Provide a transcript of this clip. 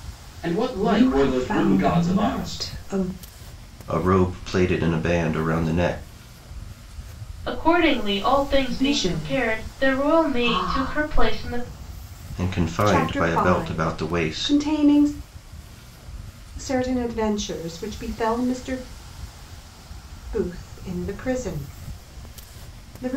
And what like were those wooden gods of ours? A robe plaited in a band around the neck. Accordingly, all things being compared, the royal maid took her place in the... And confined by a belt about the waist. Containing certain adventures which befell Mr. Booth in the prison.